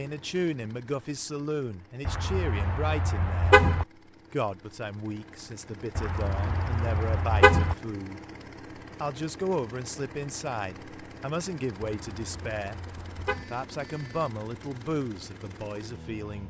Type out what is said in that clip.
A tune in McGuffey's saloon, and it's cheery and bright in there. God, but I'm weak since the bitter dawn, and never a bite of food. I'll just go over and slip inside. I mustn't give way to despair. Perhaps I can bum a little booze if the boys are feeling